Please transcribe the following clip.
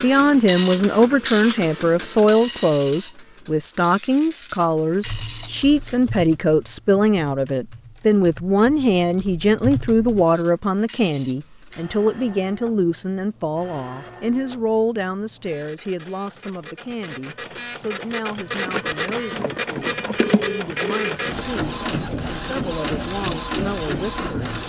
Beyond him was an overturned hamper of soiled clothes, with stockings, collars, sheets, and petticoats spilling out of it. Then with one hand he gently threw the water upon the candy until it began to loosen and fall off. In his roll down the stairs he had lost some of the candy, so that now his mouth and nose were clear, but he was minus a tooth and several of his long smelly whiskers.